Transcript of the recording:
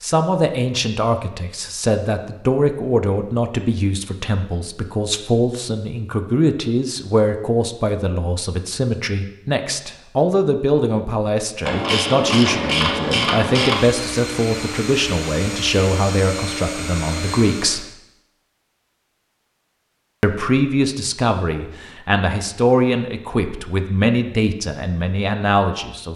Some of the ancient architects said that the Doric order ought not to be used for temples because faults and incongruities were caused by the loss of its symmetry. Next, although the building of palaestra is not usually nuclear, I think it best to set forth the traditional way and to show how they are constructed among the Greeks. Their previous discovery and a historian equipped with many data and many analogies of